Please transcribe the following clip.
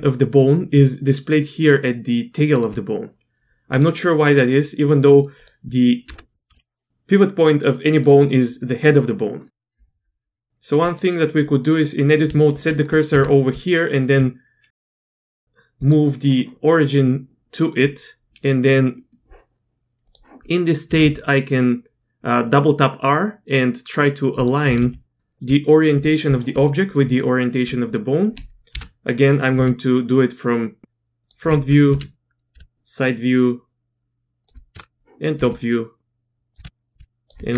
of the bone is displayed here at the tail of the bone. I'm not sure why that is, even though the pivot point of any bone is the head of the bone. So one thing that we could do is in edit mode set the cursor over here and then move the origin to it, and then in this state I can double tap R and try to align the orientation of the object with the orientation of the bone. Again, I'm going to do it from front view, side view, and top view. And